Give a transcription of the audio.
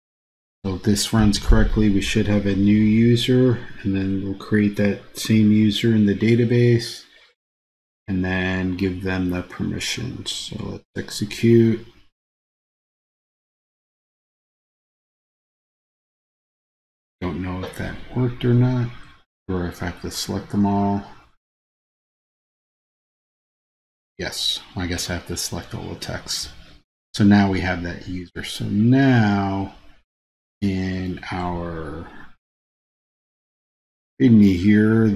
So if this runs correctly, we should have a new user, and then we'll create that same user in the database and then give them the permissions. So let's execute. Don't know if that worked or not, or if I have to select them all. Yes, I guess I have to select all the text. So now we have that user. So now in our README here,